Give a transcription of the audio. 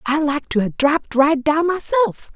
I like to have dropped right down myself.